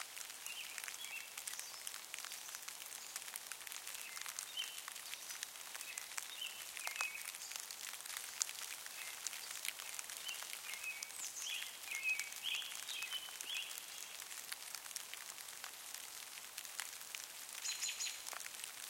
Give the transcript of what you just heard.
(no speech)